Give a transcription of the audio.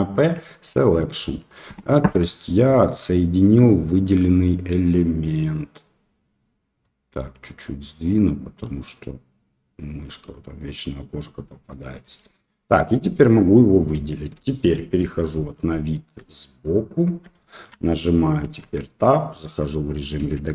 p-selection. То есть я отсоединил выделенный элемент. Так, чуть-чуть сдвину, потому что мышка вот там вечно окошко попадается. Так, и теперь могу его выделить. Теперь перехожу вот на вид сбоку, нажимаю теперь Tab, захожу в режим редактора.